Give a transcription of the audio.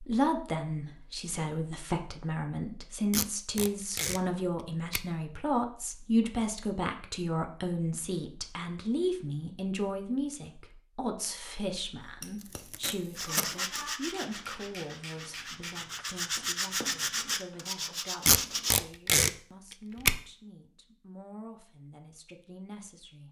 "Lud, then," she said with affected merriment, "since 'tis one of your imaginary plots, you'd best go back to your own seat and leave me enjoy the music." "Odds fish, man," she retorted, "you don't call those bloodthirsty rascals over there ducks, do you? Must not meet more often than is strictly necessary."